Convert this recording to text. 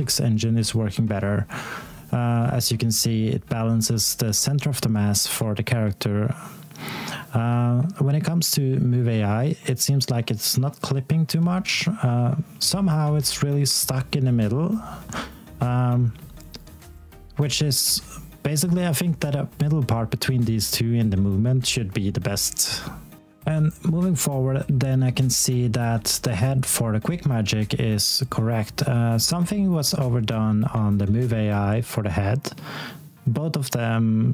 engine is working better. As you can see, it balances the center of the mass for the character. When it comes to Move AI, it seems like it's not clipping too much. Somehow it's really stuck in the middle, which is basically, I think that a middle part between these two in the movement should be the best. And moving forward, then I can see that the head for the quick magic is correct. Something was overdone on the Move AI for the head. Both of them